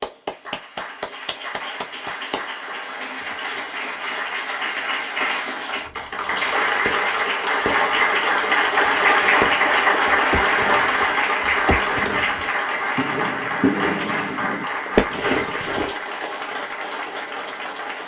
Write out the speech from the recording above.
(no speech)